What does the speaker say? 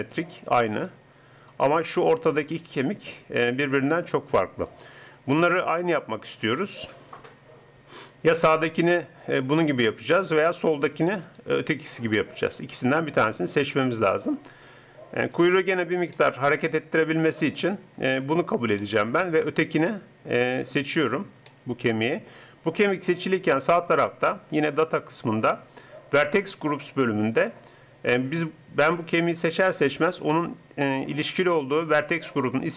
metrik aynı. Ama şu ortadaki iki kemik birbirinden çok farklı. Bunları aynı yapmak istiyoruz. Ya sağdakini bunun gibi yapacağız veya soldakini ötekisi gibi yapacağız. İkisinden bir tanesini seçmemiz lazım. Kuyruğu gene bir miktar hareket ettirebilmesi için bunu kabul edeceğim ben ve ötekini seçiyorum, bu kemiği. Bu kemik seçilirken sağ tarafta yine data kısmında Vertex Groups bölümünde ben bu kemiği seçer seçmez onun ilişkili olduğu Vertex grubunun